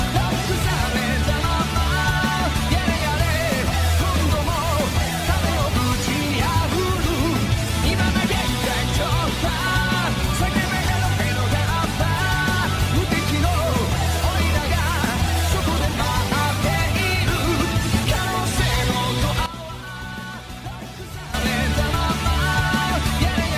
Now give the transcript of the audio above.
(no speech)